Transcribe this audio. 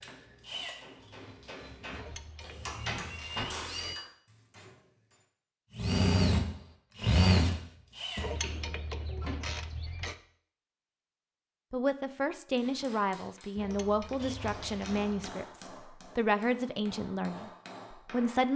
But with the first Danish arrivals began the woeful destruction of manuscripts, the records of ancient learning. When suddenly